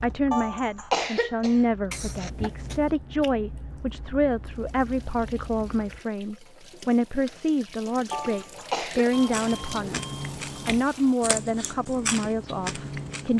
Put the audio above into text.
I turned my head and shall never forget the ecstatic joy which thrilled through every particle of my frame when I perceived a large brig bearing down upon us, and not more than a couple of miles off, can